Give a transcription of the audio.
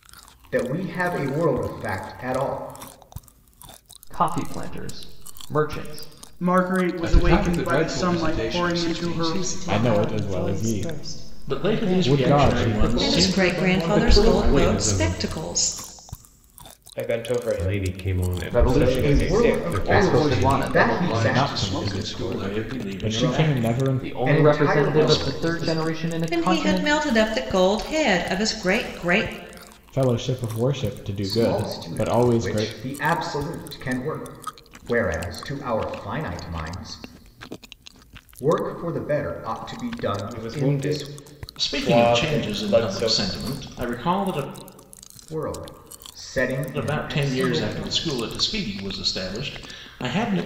that we have a world of fact at all. Coffee planters, merchants. Marguerite was awakened by the sunlight pouring into her. I know it as well as ye. But later these reactionary ones. And his great-grandfather's gold-lobed spectacles. I bent over and a lady came on and and she came never the only representative of the third generation in a continent. And he had melted up the gold head of his great fellowship of worship to do good, but always great. The absolute can work, whereas to our finite minds, work for the better ought to be done in this. Speaking of changes in public sentiment, I recall that about 10 years after the school at Tuskegee was established, I had an